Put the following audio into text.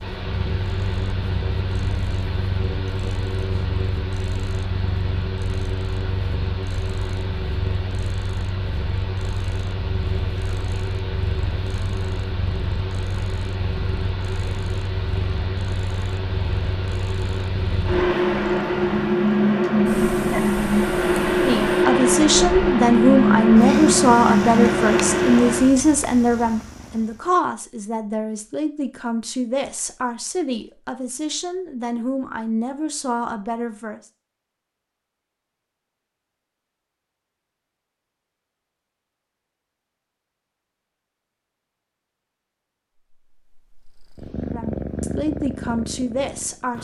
physician than whom I never saw a better first in diseases and their remedy. And the cause is that there is lately come to this, our city, a physician than whom I never saw a better first. Lately come to this, our